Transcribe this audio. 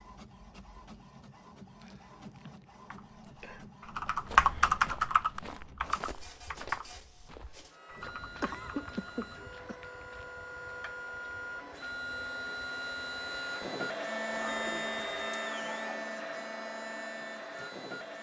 (no speech)